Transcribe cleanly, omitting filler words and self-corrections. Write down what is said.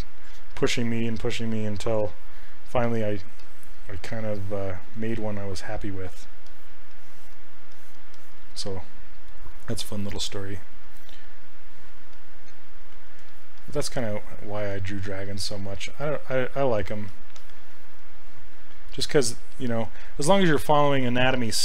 pushing me until finally I kind of made one I was happy with. So that's a fun little story. That's kind of why I drew dragons so much. I like them. Just because, you know, as long as you're following anatomy